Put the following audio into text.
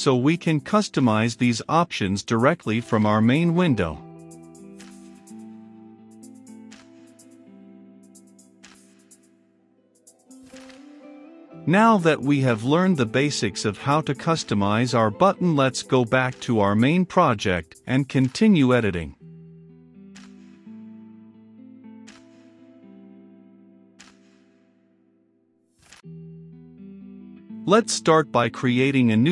so we can customize these options directly from our main window. Now that we have learned the basics of how to customize our button, let's go back to our main project and continue editing. Let's start by creating a new